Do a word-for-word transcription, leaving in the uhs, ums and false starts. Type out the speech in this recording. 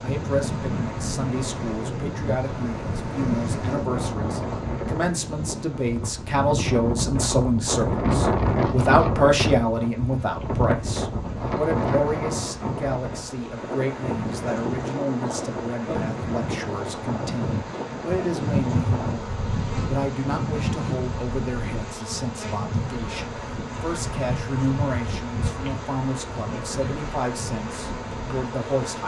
High-interest picnics, Sunday schools, patriotic meetings, funerals, anniversaries, commencements, debates, cattle shows, and sewing circles, without partiality and without price. What a glorious galaxy of great names that original list of Redpath lecturers contained, but it is mainly human. But I do not wish to hold over their heads a sense of obligation. First cash remuneration was from a farmer's club of seventy-five cents toward the horse hide.